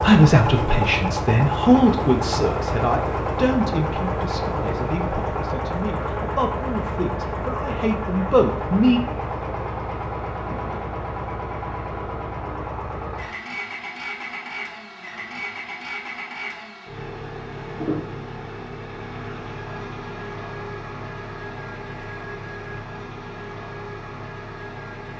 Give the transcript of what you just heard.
I was out of patience then. "Hold, good sir," said I, "don't impute disguise and hypocrisy to me, above all things, for I hate them both, me